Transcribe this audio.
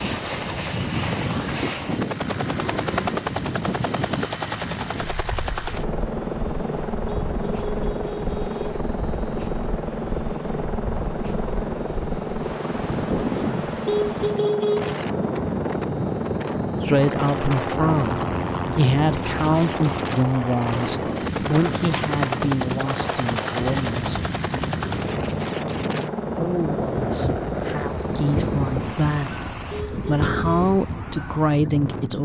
Straight up in front, he had counted them once when he had been lost in dreams. Always have keys like that, but how degrading it